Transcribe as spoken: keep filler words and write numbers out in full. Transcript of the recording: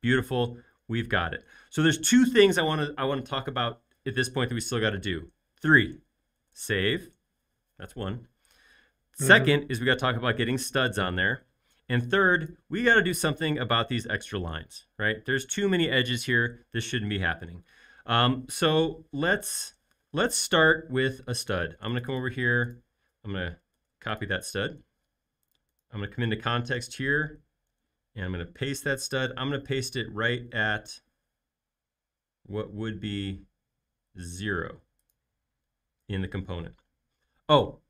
Beautiful. We've got it. So there's two things I want to I want to talk about at this point that we still got to do. Three, save. That's one. Second mm-hmm. is we got to talk about getting studs on there. And third, we got to do something about these extra lines, right? There's too many edges here. This shouldn't be happening. Um, so let's let's start with a stud. I'm going to come over here. I'm going to copy that stud. I'm going to come into context here, and I'm going to paste that stud. I'm going to paste it right at what would be zero in the component. Oh,